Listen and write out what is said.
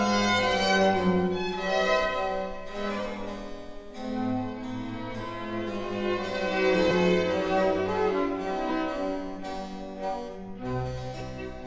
(no speech)